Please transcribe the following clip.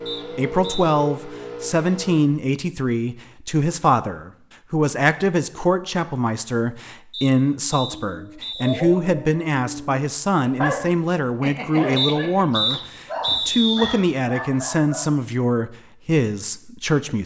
April 12, 1783, to his father, who was active as court chapelmaster in Salzburg, and who had been asked by his son in the same letter, when it grew a little warmer, to look in the attic and send some of his church music.